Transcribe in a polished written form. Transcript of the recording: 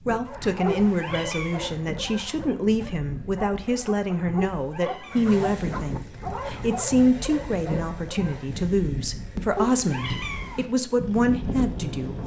Ralph took an inward resolution that she shouldn't leave him without his letting her know that he knew everything. It seemed too great an opportunity to lose. For Osmond it was what one had to do.